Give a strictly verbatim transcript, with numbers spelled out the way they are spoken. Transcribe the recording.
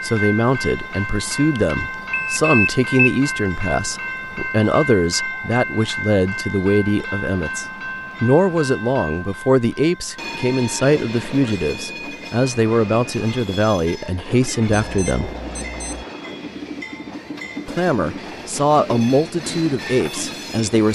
So they mounted and pursued them, some taking the eastern pass, and others that which led to the Wadi of Emetz. Nor was it long before the apes came in sight of the fugitives, as they were about to enter the valley, and hastened after them. Clamor saw a multitude of apes as they were